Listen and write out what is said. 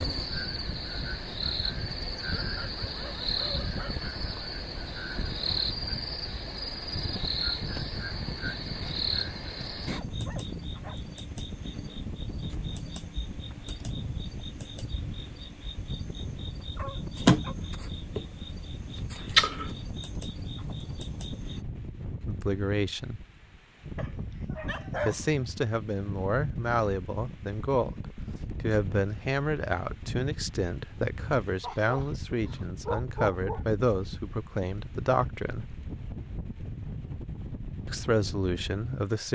Configuration. This seems to have been more malleable than gold, to have been hammered out to an extent that covers boundless regions uncovered by those who proclaimed the doctrine. 6th resolution of the